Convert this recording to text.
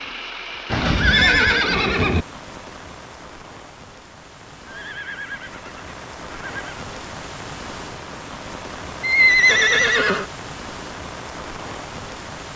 (no speech)